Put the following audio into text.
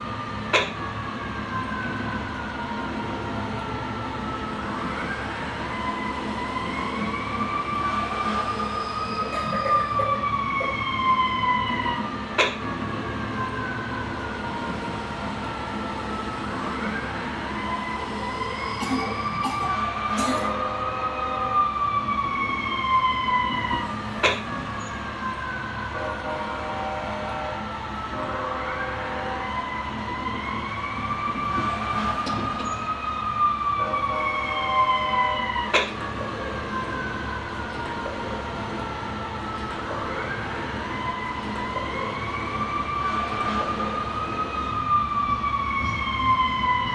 (no speech)